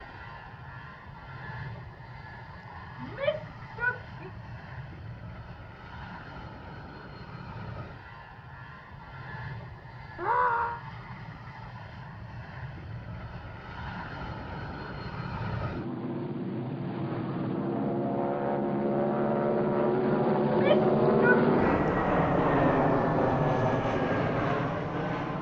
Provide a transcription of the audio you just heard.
Mr. Pig.